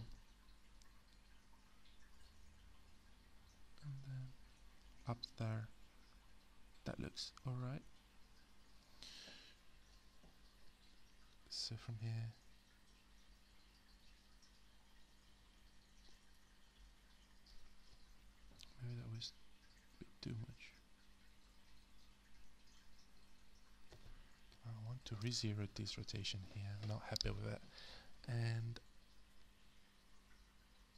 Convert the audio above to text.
And then up there. That looks alright. So from here, maybe that was a bit too much. I want to re-zero this rotation here. I'm not happy with that. And